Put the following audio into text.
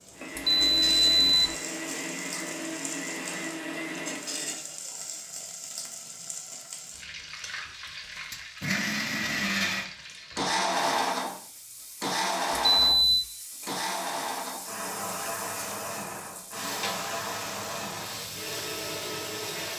(no speech)